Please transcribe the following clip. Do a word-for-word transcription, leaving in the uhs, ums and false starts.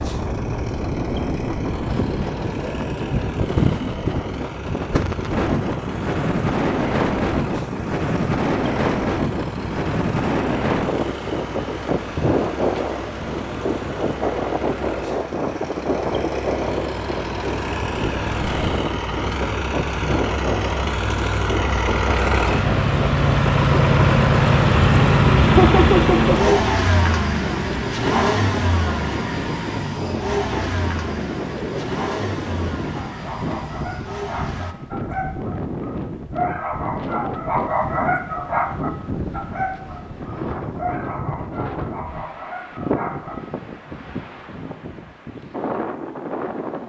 (no speech)